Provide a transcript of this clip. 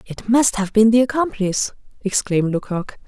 "It must have been the accomplice!" exclaimed Lecoq.